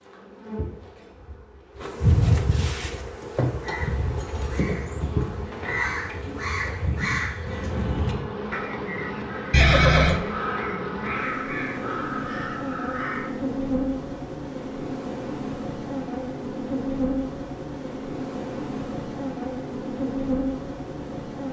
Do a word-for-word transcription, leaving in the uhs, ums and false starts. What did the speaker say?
(no speech)